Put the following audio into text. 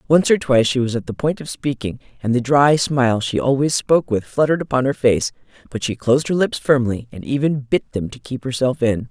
Once or twice she was at the point of speaking, and the dry smile she always spoke with fluttered upon her face, but she closed her lips firmly and even bit them to keep herself in.